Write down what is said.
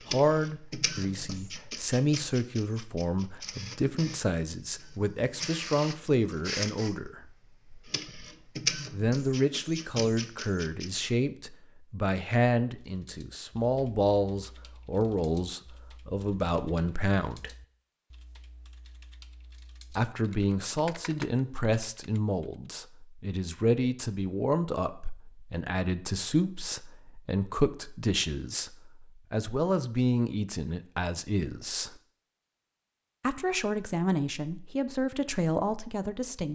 hard, greasy, semicircular form of different sizes with extra strong flavor and odor. Then the richly colored curd is shaped by hand into small balls or rolls of about 1 pound. After being salted and pressed in molds, it is ready to be warmed up and added to soups and cooked dishes, as well as being eaten as is. After a short examination, he observed a trail altogether distinct